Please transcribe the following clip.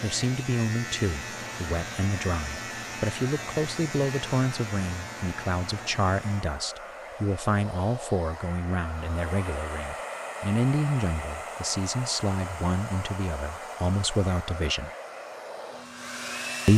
There seem to be only two, the wet and the dry, but if you look closely below the torrents of rain and the clouds of char and dust, you will find all four going round in their regular ring. In an Indian jungle, the seasons slide one into the other, almost without division.